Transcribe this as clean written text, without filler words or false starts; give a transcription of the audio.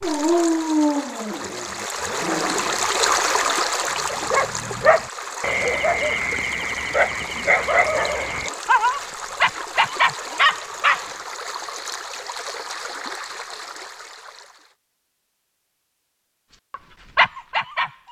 (no speech)